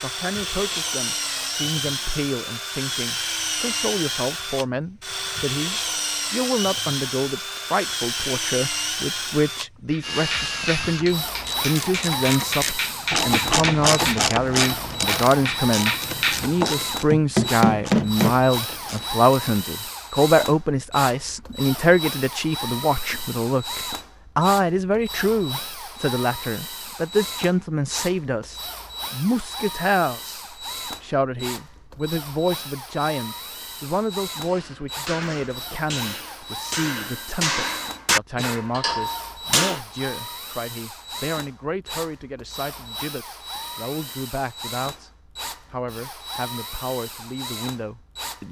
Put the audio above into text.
For can you purchase them, seeing them pale and thinking, "Console yourself, poor men," said he. "You will not undergo the frightful torture with which these wretches threatened you." The musicians then supped, and the promenade from the gallery and the gardens commenced, beneath a spring sky, mild and flower-scented. Colbert opened his eyes and interrogated the chief of the watch with a look. "Ah, it is very true," said the latter, "that this gentleman saved us." "Mousquetaires!" shouted he, with the voice of a giant, with one of those voices which dominate over cannon, the sea, the tempest. D'Artagnan remarked this. "Mon Dieu!" cried he, "they are in a great hurry to get a sight of the gibbet." Raoul drew back without, however, having the power to leave the window.